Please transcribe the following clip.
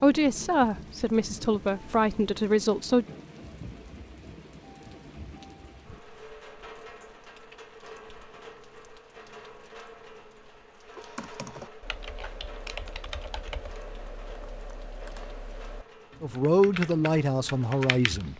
"Oh dear, sir," said Mrs. Tulliver, frightened at a result so... of road to the lighthouse on the horizon.